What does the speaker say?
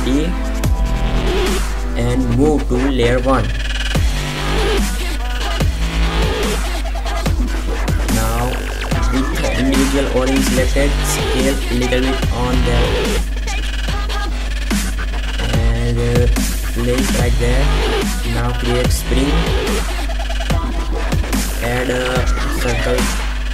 and move to layer 1. Now with the individual orange selected, scale a little bit on there and place like that. Now create spring, add a circle